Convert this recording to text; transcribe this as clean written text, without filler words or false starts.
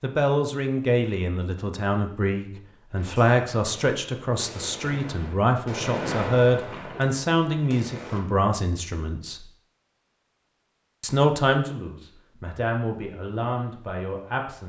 The bells ring gaily in the little town of Brieg, and flags are stretched across the street, and rifle shots are heard, and sounding music from brass instruments. "It's no time to lose. Madame will be alarmed by your absence